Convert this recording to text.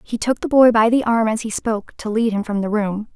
He took the boy by the arm as he spoke to lead him from the room.